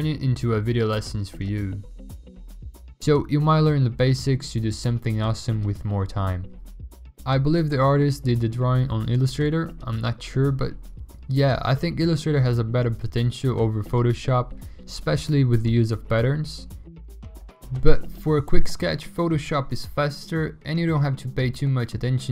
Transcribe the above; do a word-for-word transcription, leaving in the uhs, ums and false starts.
into a video lessons for you. So you might learn the basics to do something awesome with more time. I believe the artist did the drawing on Illustrator, I'm not sure, but yeah, I think Illustrator has a better potential over Photoshop, especially with the use of patterns. But for a quick sketch, Photoshop is faster and you don't have to pay too much attention